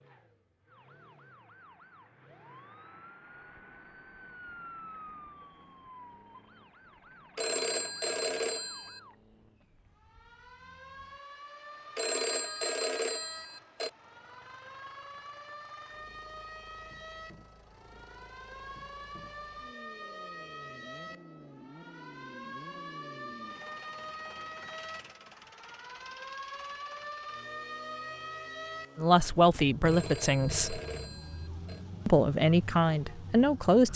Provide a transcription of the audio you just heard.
Less wealthy Berlifitzings of any kind, and no clothes